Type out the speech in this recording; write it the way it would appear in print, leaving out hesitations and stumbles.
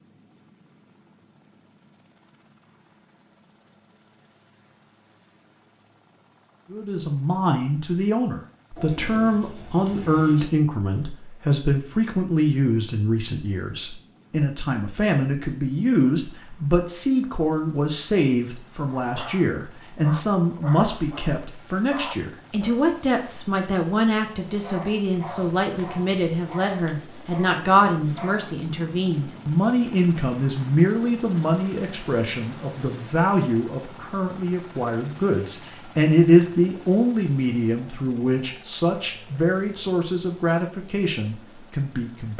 Good as a mine to the owner. The term unearned increment has been frequently used in recent years. In a time of famine, it could be used, but seed corn was saved from last year, and some must be kept for next year. And to what depths might that one act of disobedience so lightly committed have led her, had not God in His mercy intervened? Money income is merely the money expression of the value of currently acquired goods, and it is the only medium through which such varied sources of gratification can be compared.